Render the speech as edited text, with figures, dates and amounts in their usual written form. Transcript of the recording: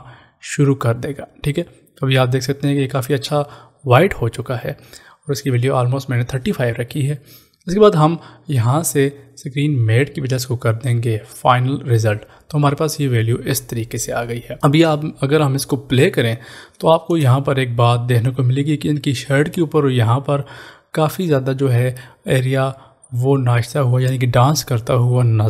शुरू कर देगा। ठीक है, अभी आप देख सकते हैं कि काफ़ी अच्छा वाइट हो चुका है और इसकी वैल्यू ऑलमोस्ट मैंने 35 रखी है। इसके बाद हम यहाँ से स्क्रीन मेट की वजह से कर देंगे फाइनल रिजल्ट, तो हमारे पास ये वैल्यू इस तरीके से आ गई है। अभी अगर हम इसको प्ले करें तो आपको यहाँ पर एक बात देखने को मिलेगी कि इनकी शर्ट के ऊपर और यहाँ पर काफ़ी ज़्यादा जो है एरिया वो नाचता हुआ यानी कि डांस करता हुआ